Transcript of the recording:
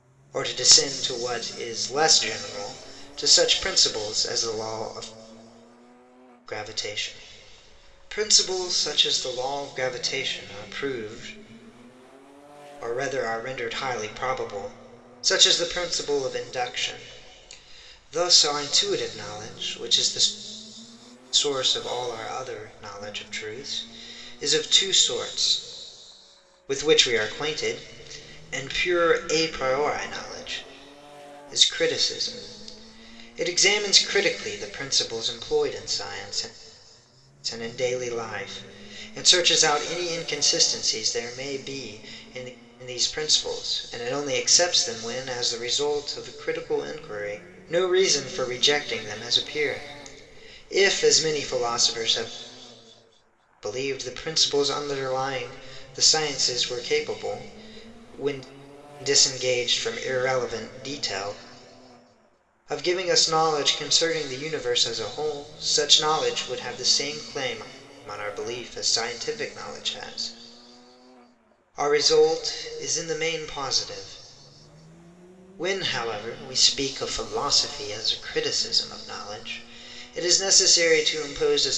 or to descend to what is less general, to such principles as the law of gravitation. Principles such as the law of gravitation are proved, or rather are rendered highly probable, such as the principle of induction. Thus our intuitive knowledge, which is the source of all our other knowledge of truths, is of two sorts, with which we are acquainted, and pure a priori knowledge is criticism. It examines critically the principles employed in science and in daily life, and searches out any inconsistencies there may be in these principles, and it only accepts them when, as the result of a critical inquiry, no reason for rejecting them has appeared. If, as many philosophers have believed, the principles underlying the sciences were capable, when disengaged from irrelevant detail, of giving us knowledge concerning the universe as a whole, such knowledge would have the same claim on our belief as scientific knowledge has. Our result is in the main positive. When, however, we speak of philosophy as a criticism of knowledge, it is necessary to impose a